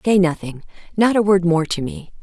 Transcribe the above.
Say nothing, not a word more to me.